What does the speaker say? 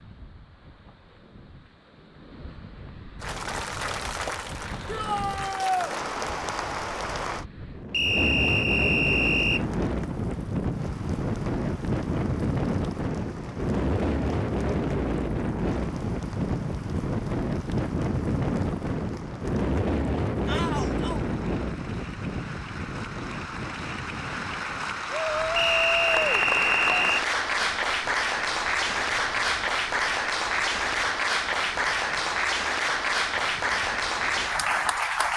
(no speech)